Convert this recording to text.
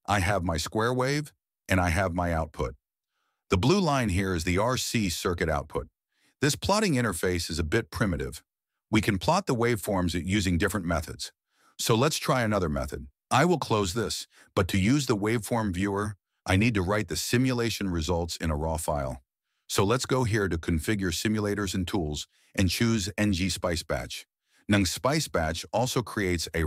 I have my square wave, and I have my output. The blue line here is the RC circuit output. This plotting interface is a bit primitive. We can plot the waveforms using different methods. So let's try another method. I will close this, but to use the waveform viewer, I need to write the simulation results in a raw file. So let's go here to Configure Simulators and Tools and choose ngSpice Batch. Now, Spice Batch also creates a